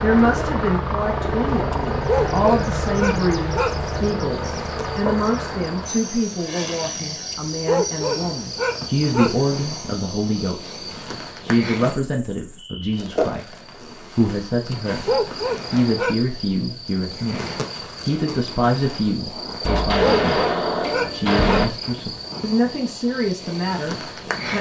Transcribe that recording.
There must have been quite 20 of them, all of the same breed, beagles, and amongst them 2 people were walking, a man and a woman. She is the organ of the Holy Ghost. She is the representative of Jesus Christ, who has said to her, "He that heareth you, heareth me. He that despiseth you, despiseth me." She is the mistress of... There's nothing serious the matter, but